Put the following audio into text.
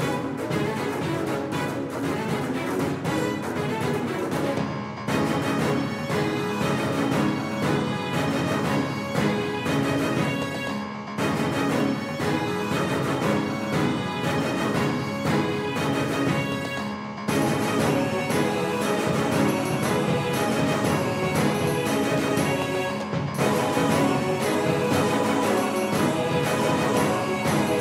(no speech)